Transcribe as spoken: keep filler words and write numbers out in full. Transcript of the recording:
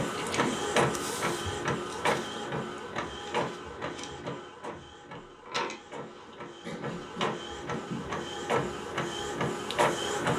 (no speech)